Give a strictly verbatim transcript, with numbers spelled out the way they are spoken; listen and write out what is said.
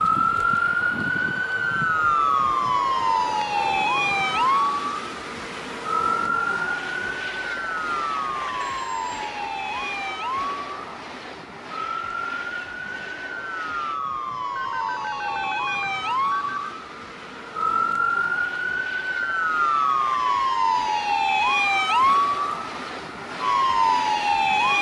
(no speech)